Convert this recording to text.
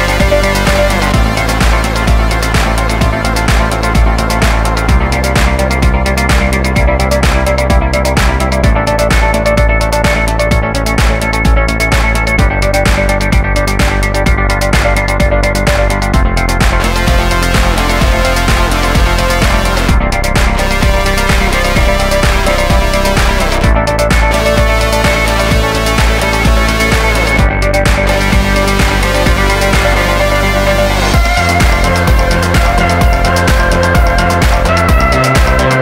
(no speech)